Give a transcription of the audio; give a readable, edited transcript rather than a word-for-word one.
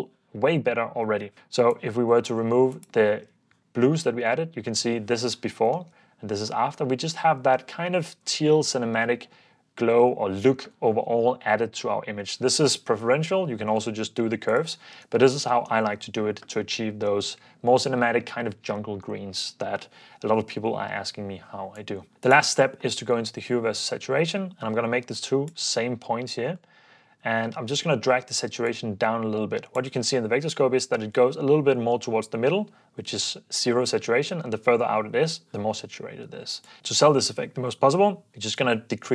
way better already. So if we were to remove the blues that we added, you can see this is before and this is after. We just have that kind of teal cinematic glow or look overall added to our image. This is preferential. You can also just do the curves, but this is how I like to do it to achieve those more cinematic kind of jungle greens that a lot of people are asking me how I do. The last step is to go into the hue versus saturation, and I'm going to make these two same points here. And I'm just going to drag the saturation down a little bit. What you can see in the vector scope is that it goes a little bit more towards the middle, which is 0 saturation, and the further out it is, the more saturated it is. To sell this effect the most possible, you're just going to decrease